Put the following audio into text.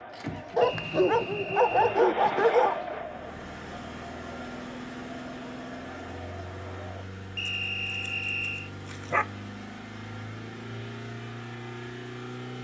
(no speech)